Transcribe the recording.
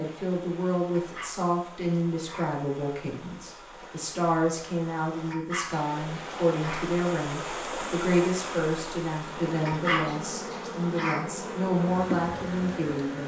filled the world with its soft and indescribable cadence. The stars came out into the sky, according to their rank, the greatest first, and after them the less, and the less, no more lacking in beauty than